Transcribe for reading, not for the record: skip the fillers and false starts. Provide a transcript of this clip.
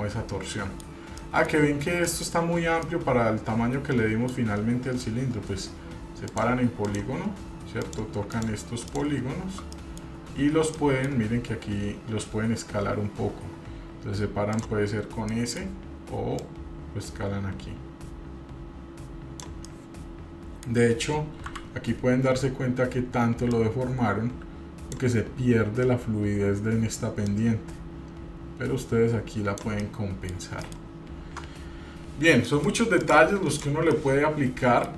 esa torsión. Que ven que esto está muy amplio para el tamaño que le dimos finalmente al cilindro, pues se paran en polígono, ¿cierto? Tocan estos polígonos y los pueden, miren que aquí los pueden escalar un poco. Entonces se paran, puede ser con ese o lo escalan aquí. De hecho, aquí pueden darse cuenta que tanto lo deformaron que se pierde la fluidez en esta pendiente, pero ustedes aquí la pueden compensar. Bien, son muchos detalles los que uno le puede aplicar